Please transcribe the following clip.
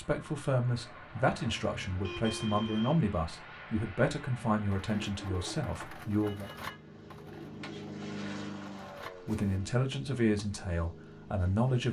respectful firmness, that instruction would place them under an omnibus. You had better confine your attention to yourself. With an intelligence of ears and tail, and a knowledge of